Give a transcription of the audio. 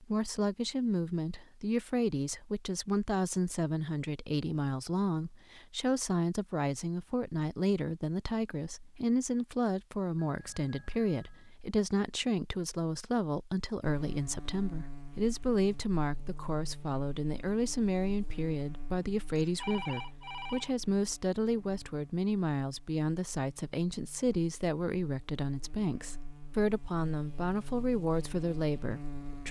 More sluggish in movement, the Euphrates, which is 1,780 miles long, shows signs of rising a fortnight later than the Tigris and is in flood for a more extended period. It does not shrink to its lowest level until early in September. It is believed to mark the course followed in the early Sumerian period by the Euphrates River, which has moved steadily westward many miles beyond the sites of ancient cities that were erected on its banks. Conferred upon them bountiful rewards for their labor.